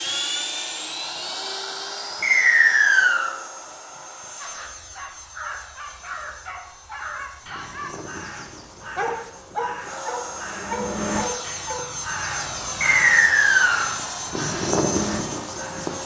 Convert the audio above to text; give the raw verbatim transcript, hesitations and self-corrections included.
(no speech)